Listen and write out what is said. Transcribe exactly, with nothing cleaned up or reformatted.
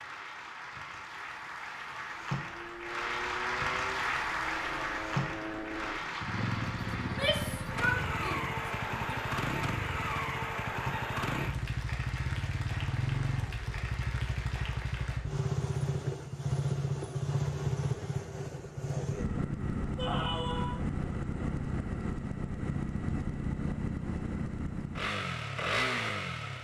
(no speech)